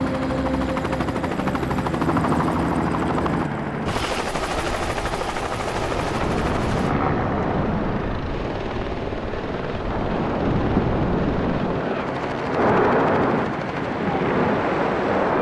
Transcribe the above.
(no speech)